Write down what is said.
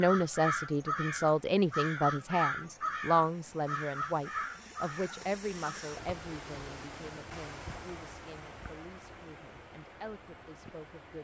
no necessity to consult anything but his hands, long, slender, and white, of which every muscle, every vein became apparent through the skin at the least movement, and eloquently spoke of good